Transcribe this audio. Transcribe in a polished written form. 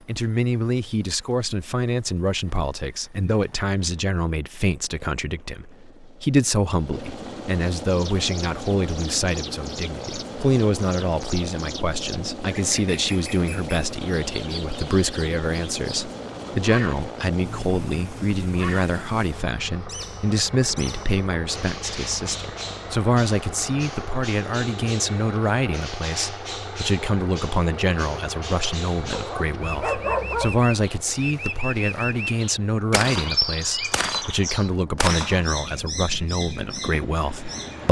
Intermittently, he discoursed on finance and Russian politics, and though at times the general made feints to contradict him, he did so humbly, and as though wishing not wholly to lose sight of his own dignity. Polina was not at all pleased at my questions. I could see that she was doing her best to irritate me with the brusquerie of her answers. The general eyed me coldly, greeted me in rather haughty fashion, and dismissed me to pay my respects to his sister. So far as I could see, the party had already gained some notoriety in the place, which had come to look upon the general as a Russian nobleman of great wealth.